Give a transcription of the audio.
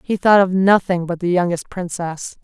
He thought of nothing but the youngest princess.